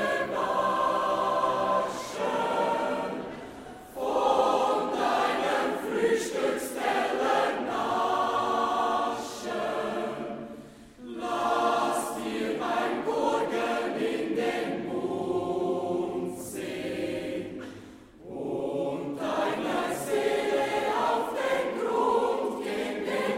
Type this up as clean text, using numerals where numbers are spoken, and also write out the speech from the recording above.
(no speech)